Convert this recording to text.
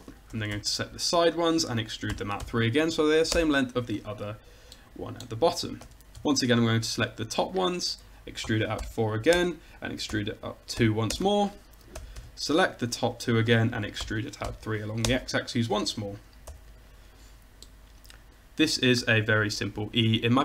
I'm then going to set the side ones and extrude them out 3 again, so they're the same length of the other one at the bottom. Once again, I'm going to select the top ones, extrude it out 4 again, and extrude it up 2 once more. Select the top 2 again and extrude it out 3 along the x-axis once more. This is a very simple E in my